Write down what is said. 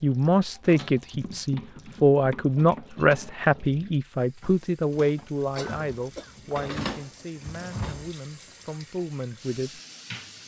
You must take it, Hepsy, for I could not rest happy if I put it away to lie idle, while you can save men and women from torment with it."